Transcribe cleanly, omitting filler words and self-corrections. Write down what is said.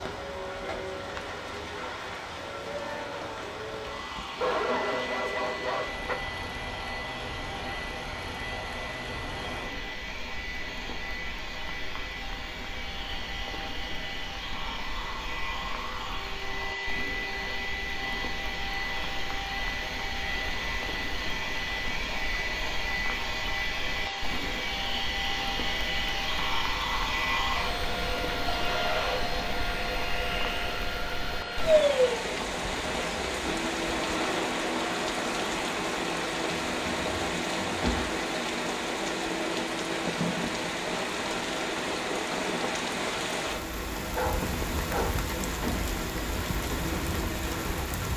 (no speech)